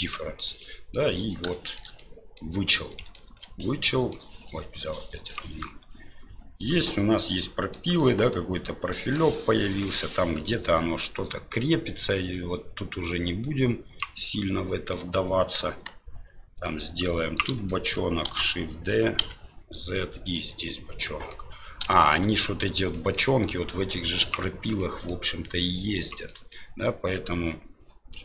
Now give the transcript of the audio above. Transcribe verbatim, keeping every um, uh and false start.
difference. Да, и вот вычел. Вычел. Ой, взял опять отменил. Есть у нас есть пропилы, да, какой-то профилек появился. Там где-то оно что-то крепится. И вот тут уже не будем сильно в это вдаваться. Там сделаем тут бочонок, Shift D, Z и здесь бочонок. А, они ж вот эти вот бочонки вот в этих же пропилах, в общем-то, и ездят. Да, поэтому